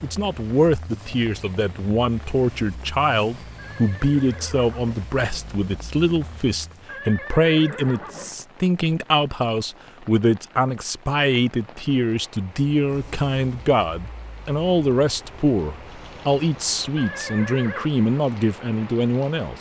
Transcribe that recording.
It's not worth the tears of that one tortured child who beat itself on the breast with its little fist and prayed in its stinking outhouse with its unexpiated tears to dear, kind God, and all the rest poor. I'll eat sweets and drink cream and not give any to anyone else.